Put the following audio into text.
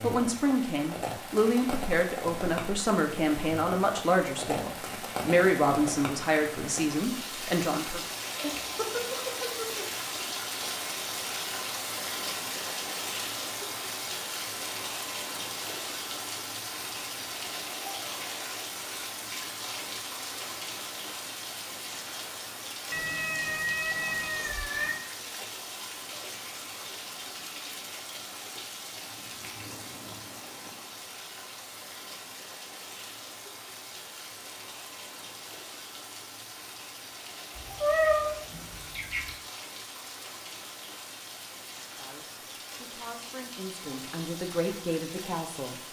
But when spring came, Lillian prepared to open up her summer campaign on a much larger scale. Mary Robinson was hired for the season, and John for an instant under the great gate of the castle.